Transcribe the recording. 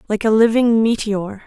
like a living meteor.